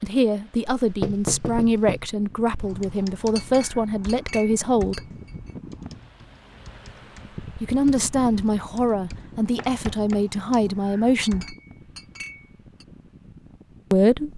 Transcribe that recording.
And here the other demon sprang erect and grappled with him before the first one had let go his hold. You can understand my horror and the effort I made to hide my emotion. Word?